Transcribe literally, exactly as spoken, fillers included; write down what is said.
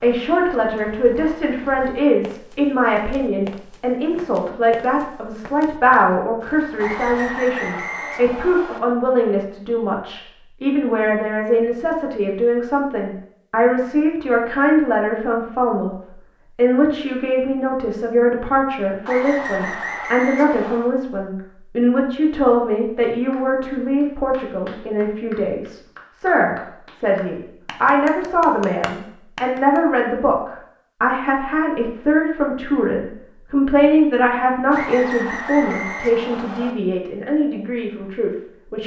A short letter to a distant friend is, in my opinion, an insult like that of a slight bow or cursory salutation, a proof of unwillingness to do much, even where there is a necessity of doing something. I received your kind letter from Falmouth, in which you gave me notice of your departure for Lisbon, and another from Lisbon, in which you told me that you were to leave Portugal in a few days. "Sir," said he, "I never saw the man, and never read the book. I have had a third from Turin, complaining that I have not answered the former invitation to deviate in any degree from truth, which